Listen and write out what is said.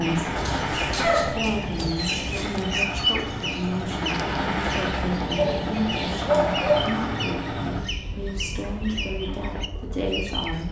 Powiem, pewne rzeczy odnośnie certification for staff and recruitment. New skills build up. Today's on